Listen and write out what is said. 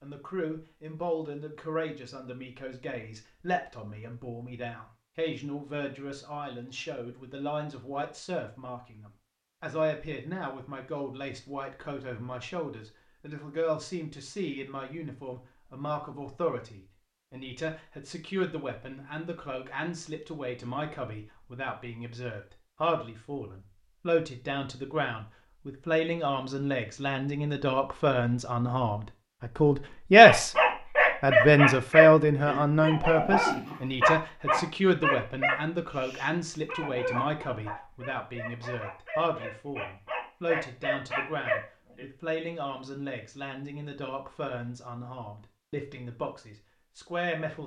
and the crew, emboldened and courageous under Miko's gaze, leapt on me and bore me down. Occasional verdurous islands showed, with the lines of white surf marking them. As I appeared now, with my gold-laced white coat over my shoulders, the little girl seemed to see in my uniform a mark of authority. Anita had secured the weapon and the cloak and slipped away to my cubby without being observed. Hardly fallen, floated down to the ground, with flailing arms and legs, landing in the dark ferns unharmed. I called, "Yes!" Had Venza failed in her unknown purpose? Anita had secured the weapon and the cloak and slipped away to my cubby without being observed. Hardly fallen, floated down to the ground, with flailing arms and legs, landing in the dark ferns unharmed. Lifting the boxes, square metal